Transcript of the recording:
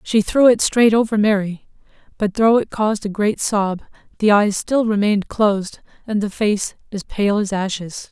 She threw it straight over Mary, but though it caused a great sob, the eyes still remained closed, and the face as pale as ashes.